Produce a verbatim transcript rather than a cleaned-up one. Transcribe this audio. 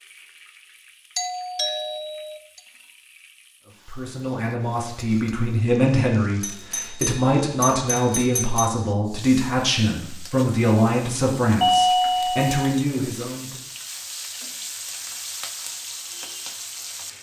Of personal animosity between him and Henry, it might not now be impossible to detach him from the alliance of France and to renew his own